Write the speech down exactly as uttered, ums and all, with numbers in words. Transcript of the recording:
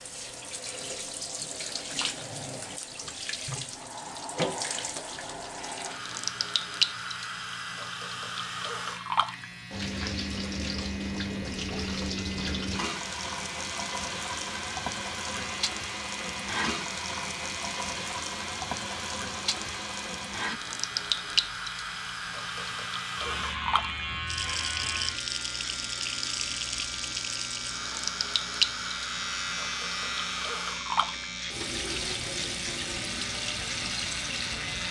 (no speech)